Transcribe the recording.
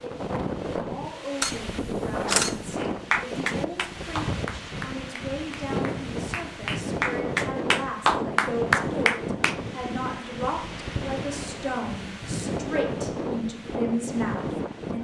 all over the mountains. With the old creek on its way down from the surface, where it had at last let go its hold, had not dropped like a stone straight into Grim's mouth.